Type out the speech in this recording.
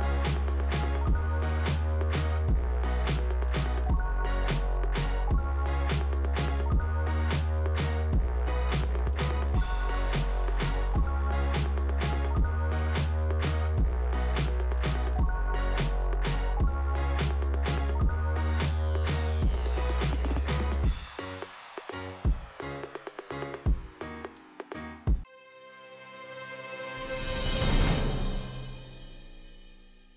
(no speech)